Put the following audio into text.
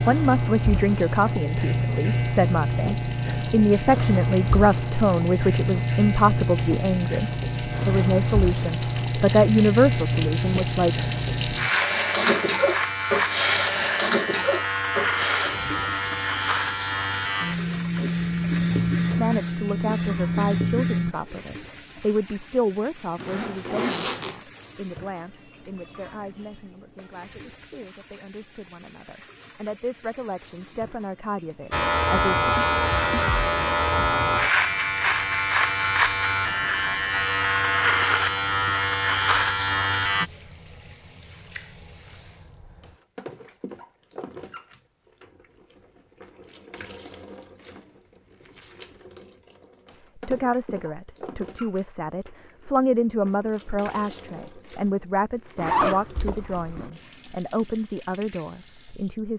"One must let you drink your coffee in peace, at least," said Matvei, in the affectionately gruff tone with which it was impossible to be angry. There was no solution, but that universal solution which, like managed to look after her 5 children properly. They would be still worse off when she was gone. In the glance in which their eyes met in the looking-glass, it was clear that they understood one another. And at this recollection, Stepan Arkadyevitch, took out a cigarette, took 2 whiffs at it, flung it into a mother-of-pearl ashtray, and with rapid steps walked through the drawing-room, and opened the other door into his